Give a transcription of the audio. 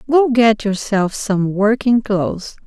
Go get yourself some working clothes.